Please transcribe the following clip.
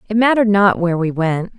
It mattered not where we went.